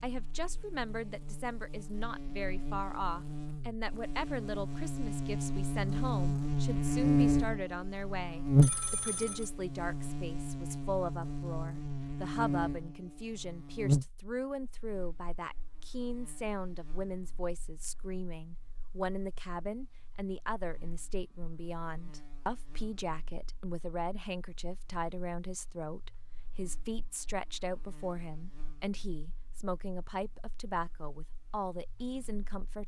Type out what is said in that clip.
I have just remembered that December is not very far off, and that whatever little Christmas gifts we send home should soon be started on their way. The prodigiously dark space was full of uproar. The hubbub and confusion pierced through and through by that keen sound of women's voices screaming, one in the cabin and the other in the stateroom beyond. A buff pea jacket and with a red handkerchief tied around his throat, his feet stretched out before him, and he, smoking a pipe of tobacco with all the ease and comfort